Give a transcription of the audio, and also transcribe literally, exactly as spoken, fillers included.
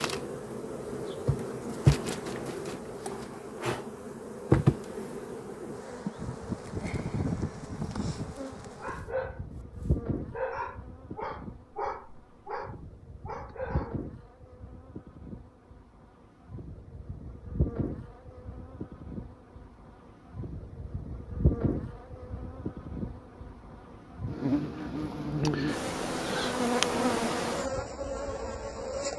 (no speech)